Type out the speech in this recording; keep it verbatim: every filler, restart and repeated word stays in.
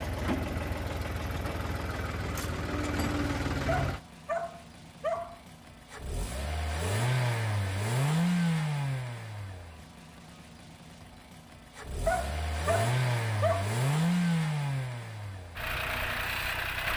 (no speech)